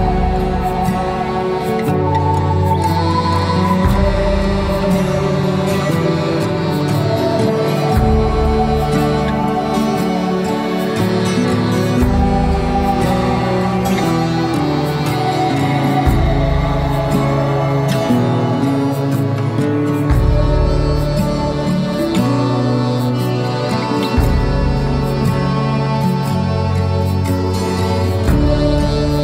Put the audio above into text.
(no speech)